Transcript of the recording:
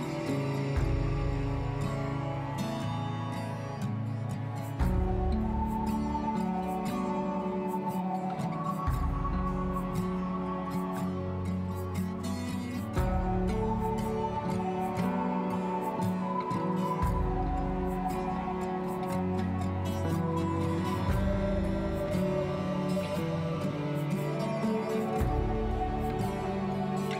(no speech)